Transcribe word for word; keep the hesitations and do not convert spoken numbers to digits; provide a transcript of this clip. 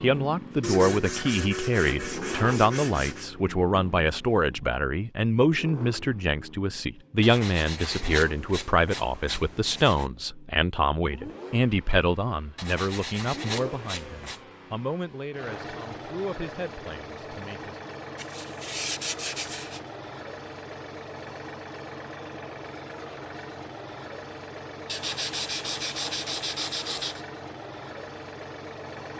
He unlocked the door with a key he carried, turned on the lights, which were run by a storage battery, and motioned Mister Jenks to a seat. The young man disappeared into a private office with the Stones, and Tom waited. Andy pedaled on, never looking up nor behind him. A moment later, as Tom threw up his head plans to make his...